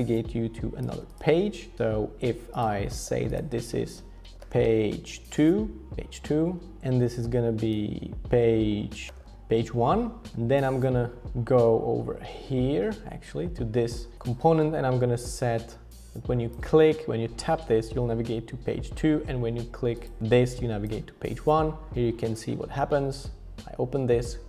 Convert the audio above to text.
navigate you to another page. So if I say that this is page 2, and this is gonna be page 1, and then I'm gonna go over here actually to this component, and I'm gonna set that when you tap this, you'll navigate to page 2, and when you click this, you navigate to page 1. Here you can see what happens. I open this,